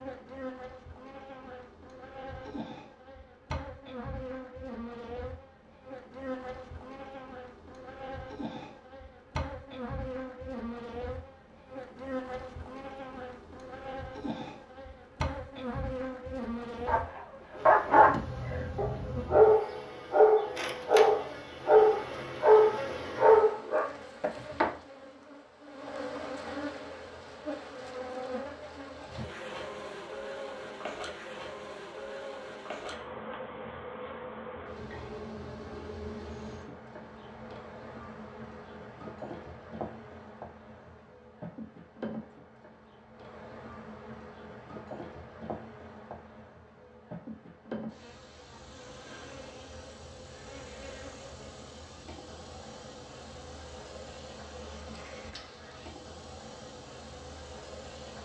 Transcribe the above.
(no speech)